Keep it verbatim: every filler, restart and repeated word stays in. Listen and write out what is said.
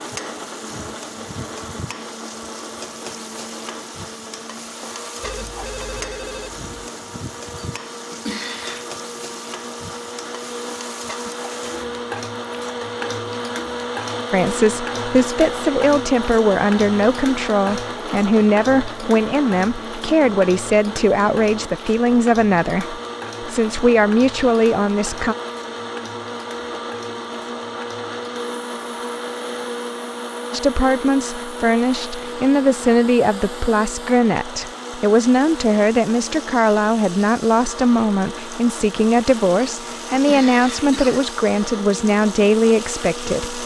Francis, whose fits of ill temper were under no control, and who never, when in them, cared what he said to outrage the feelings of another. Since we are mutually on this com- apartments furnished in the vicinity of the Place Grenette, it was known to her that Mister Carlyle had not lost a moment in seeking a divorce, and the announcement that it was granted was now daily expected.